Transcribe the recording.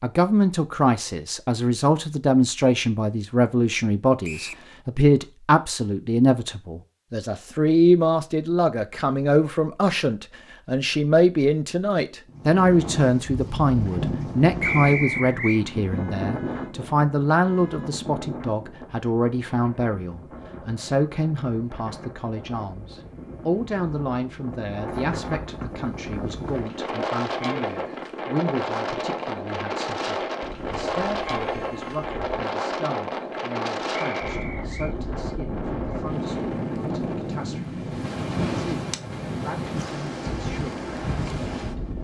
A governmental crisis, as a result of the demonstration by these revolutionary bodies, appeared absolutely inevitable. "There's a 3-masted lugger coming over from Ushant, and she may be in tonight." Then I returned through the pine wood, neck high with red weed here and there, to find the landlord of the Spotted Dog had already found burial, and so came home past the College Arms. All down the line from there, the aspect of the country was gaunt and unfamiliar. Wimbledon particularly had suffered. The stair carpet was rugged and scum, and I was drenched, soaked to the skin from the thunderstorm and the catastrophe.